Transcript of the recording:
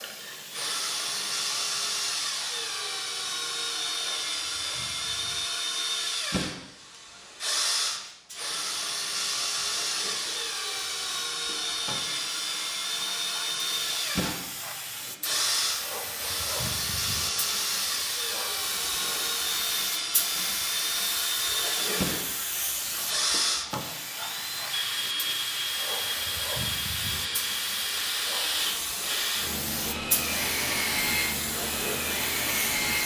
(no speech)